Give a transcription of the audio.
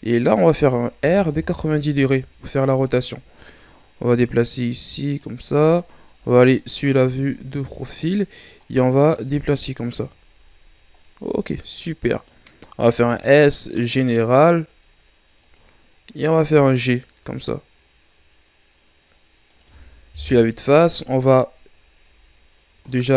Et là, on va faire un R de 90 degrés pour faire la rotation. On va déplacer ici, comme ça. On va aller sur la vue de profil. Et on va déplacer comme ça. Ok, super. On va faire un S général. Et on va faire un G, comme ça. Sur la vue de face, on va déjà